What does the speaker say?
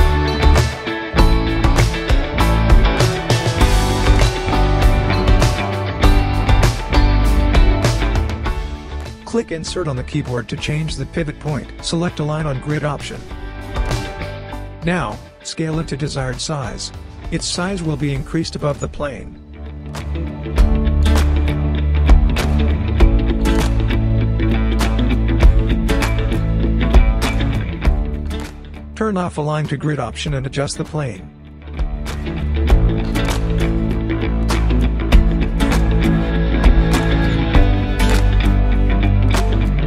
Click Insert on the keyboard to change the pivot point. Select Align on Grid option. Now, scale it to desired size. Its size will be increased above the plane. Turn off Align to Grid option and adjust the plane.